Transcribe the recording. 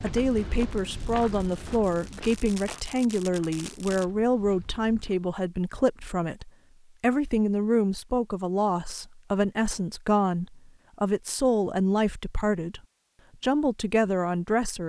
A daily paper sprawled on the floor, gaping rectangularly where a railroad timetable had been clipped from it. Everything in the room spoke of a loss, of an essence gone, of its soul and life departed. Jumbled together on dresser